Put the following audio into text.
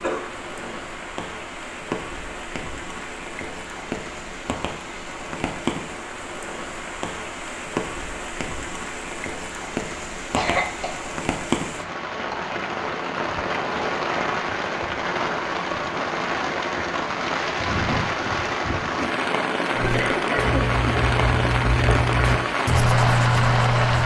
(no speech)